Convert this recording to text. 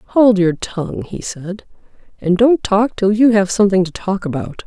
"Hold your tongue," he said, "and don't talk till you have something to talk about."